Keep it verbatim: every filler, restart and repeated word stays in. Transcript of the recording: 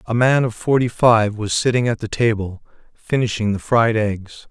A man of forty-five was sitting at the table, finishing the fried eggs.